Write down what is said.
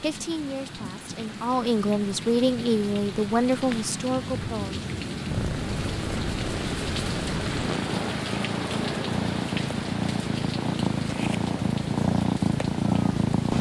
15 years passed, and all England was reading eagerly the wonderful historical poem.